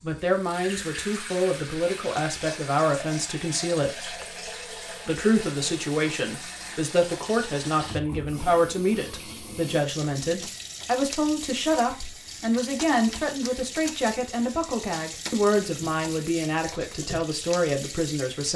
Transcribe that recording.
but their minds were too full of the political aspect of our offense to conceal it. The truth of the situation is that the court has not been given power to meet it, the judge lamented. I was told to shut up, and was again threatened with a straitjacket and a buckle gag. The words of mine would be inadequate to tell the story of the prisoner's reception.